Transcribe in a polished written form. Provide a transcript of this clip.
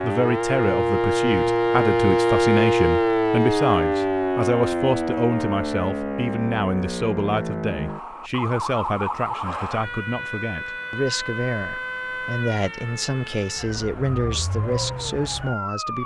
The very terror of the pursuit added to its fascination, and besides, as I was forced to own to myself, even now in this sober light of day, she herself had attractions that I could not forget. Risk of error, and that in some cases it renders the risk so small as to be